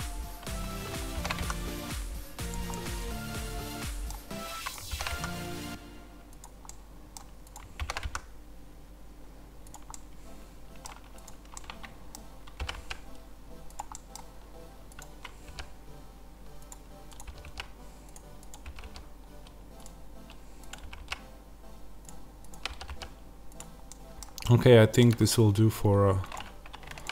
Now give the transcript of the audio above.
Okay, I think this will do for